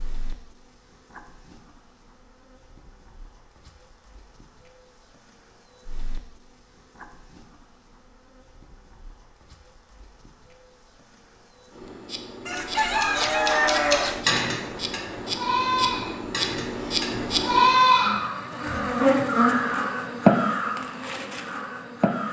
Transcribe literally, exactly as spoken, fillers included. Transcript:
(no speech)